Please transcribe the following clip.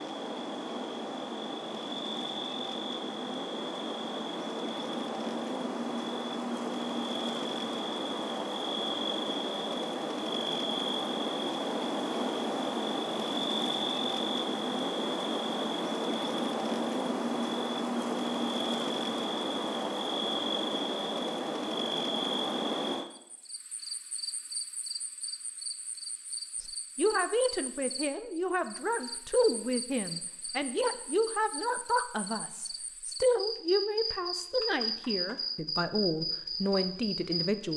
You have eaten with him, you have drunk too with him, and yet you have not thought of us. Still, you may pass the night here. By all, nor indeed did individuals